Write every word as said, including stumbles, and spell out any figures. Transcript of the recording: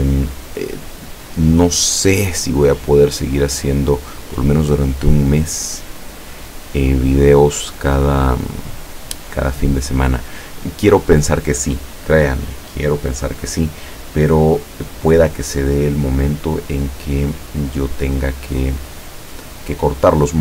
eh, no sé si voy a poder seguir haciendo, por lo menos durante un mes, eh, videos cada, cada fin de semana. Quiero pensar que sí, créanme, quiero pensar que sí, pero pueda que se dé el momento en que yo tenga que, que cortarlos.